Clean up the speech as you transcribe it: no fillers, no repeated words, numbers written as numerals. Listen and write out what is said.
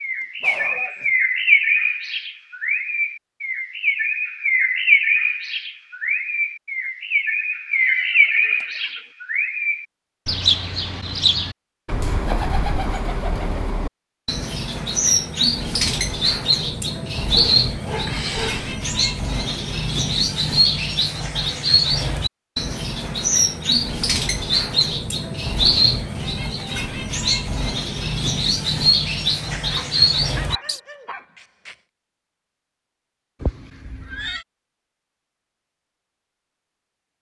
(no speech)